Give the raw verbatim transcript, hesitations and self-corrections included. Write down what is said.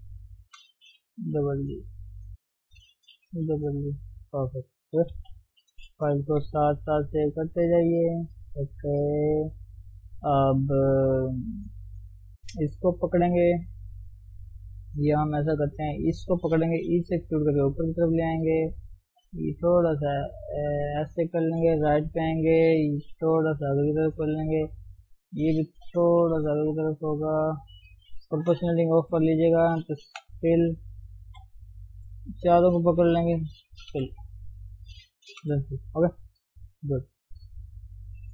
Double double perfect. File को साथ साथ सेव करते जाइए। ओके, अब इसको पकड़ेंगे, या हम ऐसा करते हैं इसको पकड़ेंगे, ई से एक्सट्रूड करके ऊपर की तरफ ले आएंगे, ये थोड़ा सा ऐसे कर लेंगे, राइट पे आएंगे, थोड़ा सा आगे की तरफ कर लेंगे, ये भी थोड़ा सा आगे की तरफ होगा। प्रोपोर्शनलिंग ऑफ कर लीजिएगा। तो फिर चारों को पकड़ लेंगे। Okay good.